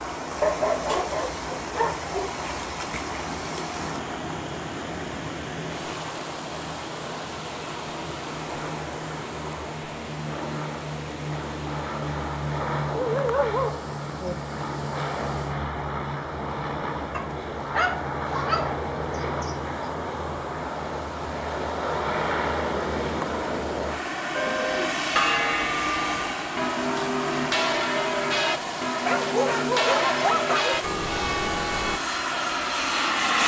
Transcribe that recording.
(no speech)